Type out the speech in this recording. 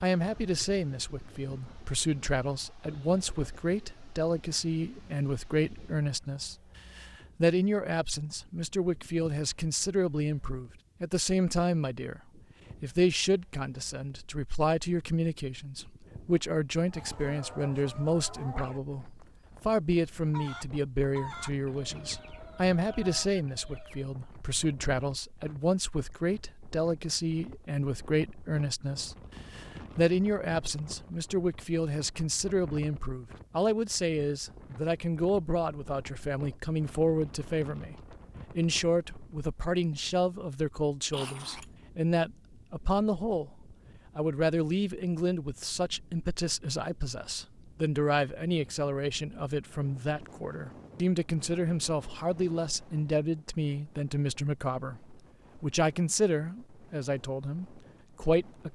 "I am happy to say, Miss Wickfield," pursued Traddles, at once with great delicacy and with great earnestness, "that in your absence Mr. Wickfield has considerably improved. At the same time, my dear, if they should condescend to reply to your communications, which our joint experience renders most improbable, far be it from me to be a barrier to your wishes." "I am happy to say, Miss Wickfield," pursued Traddles, at once with great delicacy and with great earnestness, "that in your absence Mr. Wickfield has considerably improved. All I would say is, that I can go abroad without your family coming forward to favor me. In short, with a parting shove of their cold shoulders, and that, upon the whole, I would rather leave England with such impetus as I possess, than derive any acceleration of it from that quarter. He seemed to consider himself hardly less indebted to me than to Mr. Micawber, which I consider, as I told him, quite a